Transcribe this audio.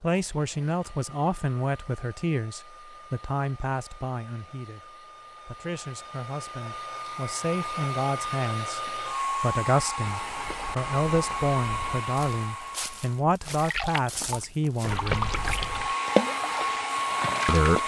place where she knelt was often wet with her tears. The time passed by unheeded. Patricius, her husband, was safe in God's hands, but Augustine, her eldest born, her darling, in what dark paths was he wandering?